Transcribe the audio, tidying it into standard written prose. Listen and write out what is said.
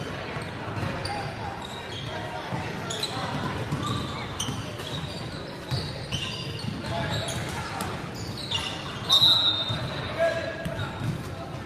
(no speech)